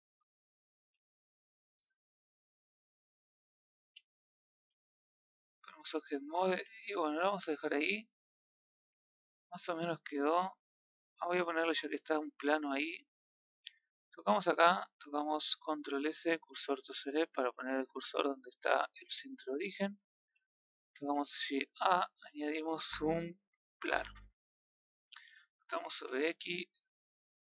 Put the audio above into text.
Con Object Mode, y bueno, lo vamos a dejar ahí. Más o menos quedó. Voy a ponerlo ya que está un plano ahí. Tocamos acá, tocamos Control S, cursor to select para poner el cursor donde está el centro de origen. Tocamos Shift-A, añadimos un plano. Estamos sobre X,